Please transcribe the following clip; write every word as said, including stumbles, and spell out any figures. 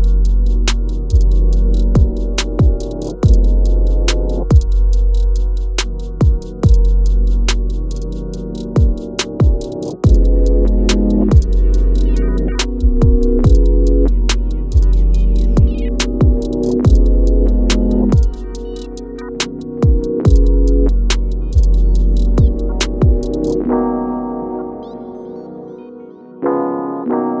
(no speech)